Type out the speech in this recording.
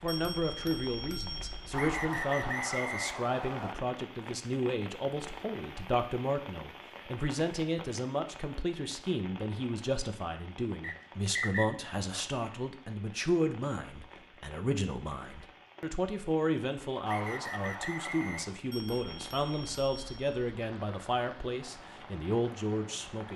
for a number of trivial reasons. Sir Richmond found himself ascribing the project of this new age almost wholly to Dr. Martineau, and presenting it as a much completer scheme than he was justified in doing. Miss Grammont has a startled and matured mind, an original mind. After 24 eventful hours, our two students of human motives found themselves together again by the fireplace in the Old George smoking